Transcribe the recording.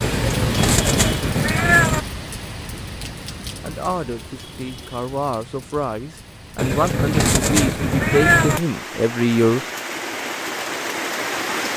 and ordered to see carvers of rice and 100 rupees will be paid to him every year